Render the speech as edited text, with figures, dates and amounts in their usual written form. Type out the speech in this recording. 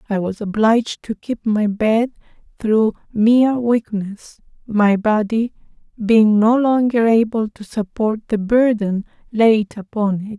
I was obliged to keep my bed through mere weakness, my body being no longer able to support the burden laid upon it.